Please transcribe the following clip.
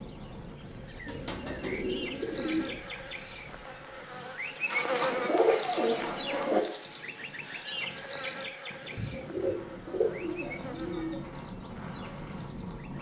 (no speech)